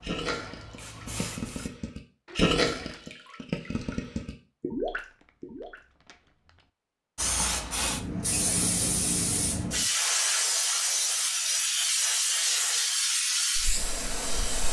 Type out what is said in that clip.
(no speech)